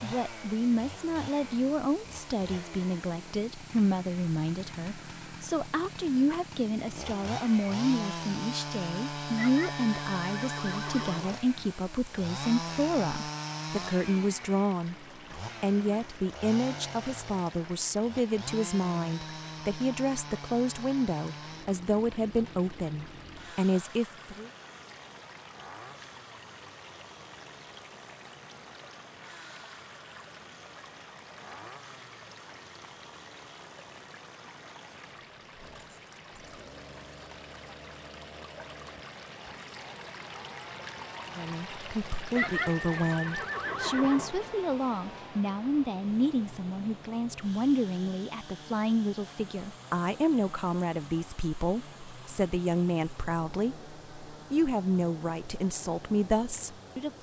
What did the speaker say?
"But we must not let your own studies be neglected," her mother reminded her. "So after you have given Estrella a morning lesson each day, you and I will study together and keep up with Grace and Flora." The curtain was drawn, and yet the image of his father was so vivid to his mind that he addressed the closed window as though it had been open, and as if through completely overwhelmed. She ran swiftly along, now and then meeting someone who glanced wonderingly at the flying little figure. "I am no comrade of these people," said the young man proudly. "You have no right to insult me thus."